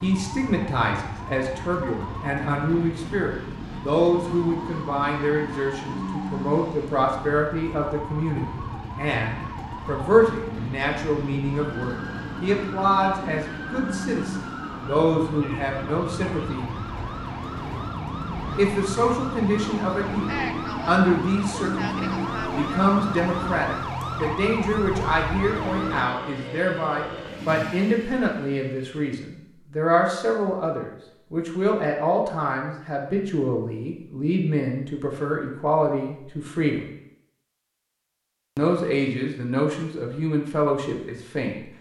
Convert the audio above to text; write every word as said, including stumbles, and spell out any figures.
He stigmatizes as turbulent and unruly spirit those who would combine their exertions to promote the prosperity of the community, and, perverting the natural meaning of work, he applauds as good citizens those who have no sympathy. If the social condition of a people under these circumstances becomes democratic, the danger which I here point out is thereby, but independently of this reason, there are several others, which will at all times habitually lead men to prefer equality to freedom. In those ages, the notions of human fellowship is faint,